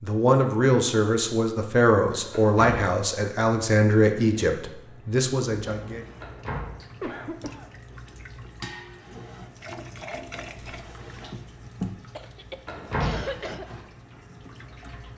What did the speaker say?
The one of real service was the Pharos, or lighthouse, at Alexandria, Egypt. This was a gigantic...